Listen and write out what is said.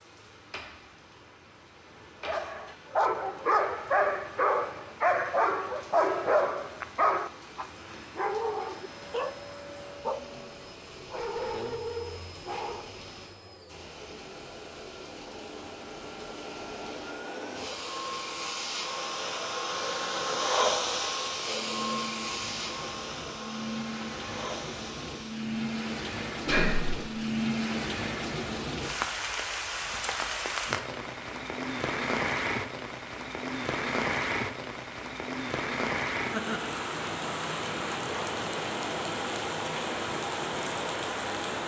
Okay.